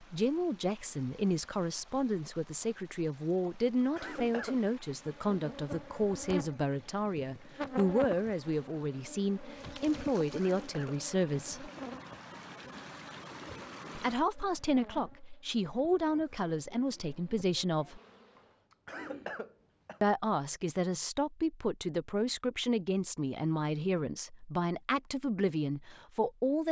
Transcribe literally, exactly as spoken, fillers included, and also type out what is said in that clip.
General Jackson, in his correspondence with the Secretary of War, did not fail to notice the conduct of the Corsairs of Barataria, who were, as we have already seen, employed in the artillery service. At half past ten o'clock, she hauled down her colours and was taken possession of. I ask is that a stop be put to the proscription against me and my adherents by an act of oblivion for all that